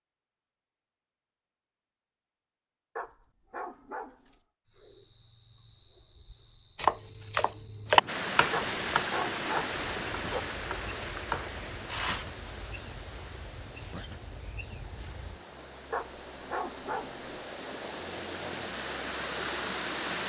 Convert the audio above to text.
(no speech)